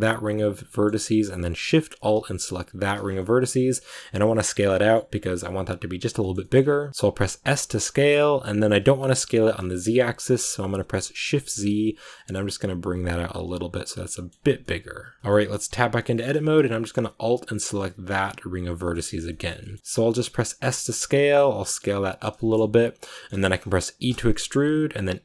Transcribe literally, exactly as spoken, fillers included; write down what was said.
that ring of vertices and then Shift Alt and select that ring of vertices. And I want to scale it out because I want that to be just a little bit bigger. So I'll press S to scale, and then I don't want to scale it on the Z axis. So I'm going to press Shift Z, and I'm just going to bring that out a little bit so that's a bit bigger. All right, let's tap back into edit mode, and I'm just going to Alt and select that ring of vertices again. So I'll just press S to scale. I'll scale that up a little bit, and then I can press E to extrude, and then